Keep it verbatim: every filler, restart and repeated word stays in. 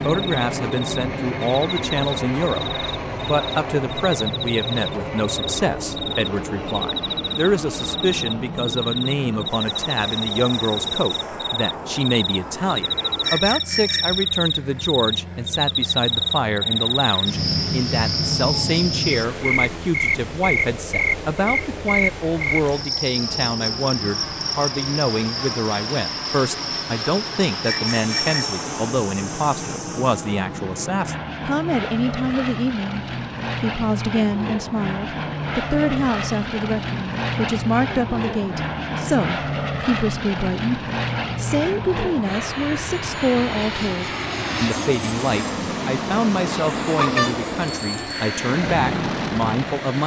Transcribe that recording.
Photographs have been sent through all the channels in Europe, but up to the present we have met with no success, Edwards replied. There is a suspicion because of a name upon a tab in the young girl's coat, that she may be Italian. About six, I returned to the George and sat beside the fire in the lounge in that self-same chair where my fugitive wife had sat. About the quiet old world decaying town I wondered, hardly knowing whither I went. First, I don't think that the man Kemsley, although an impostor, was the actual assassin. Come at any time of the evening. He paused again and smiled. The third house after the rectory, which is marked up on the gate. So, he briskly brightened, say between us we're six score all told. In the fading light, I found myself going into the country. I turned back, mindful of my